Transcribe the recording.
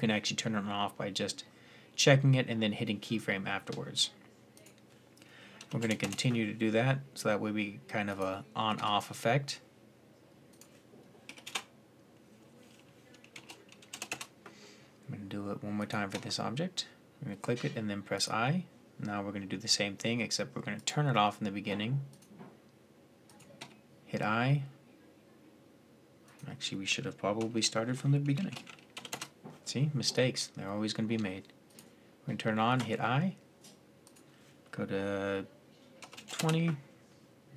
can actually turn it on and off by just checking it and then hitting keyframe afterwards. We're going to continue to do that, so that way we kind of a on-off effect. I'm going to do it one more time for this object. I'm going to click it and then press I. Now we're going to do the same thing, except we're going to turn it off in the beginning. Hit I. Actually, we should have probably started from the beginning. See? Mistakes. They're always going to be made. We're going to turn it on, hit I. Go to 20.